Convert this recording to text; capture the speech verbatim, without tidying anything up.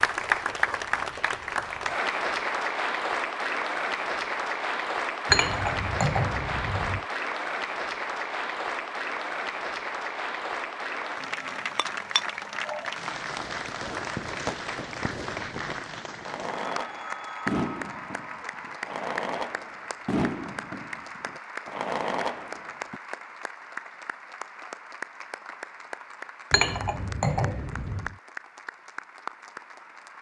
(no speech)